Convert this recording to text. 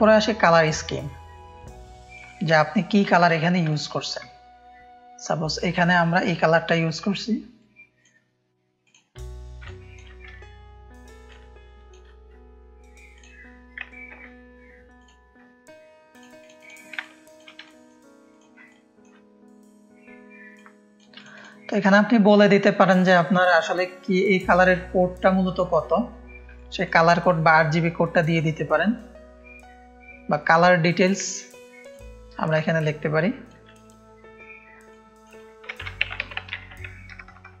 পরে আসে colour scheme, যে আপনি কি কালার এখানে ইউজ করছেন। সাপোজ এখানে আমরা এই কালারটা ইউজ করছি, তো এখানে আপনি বলে দিতে পারেন যে আপনার আসলে কি এই কালারের কোডটা মূলত কত, সেই কালার কোড বা RGB কোডটা দিয়ে দিতে পারেন, বা কালার ডিটেলস আমরা এখানে লিখতে পারি।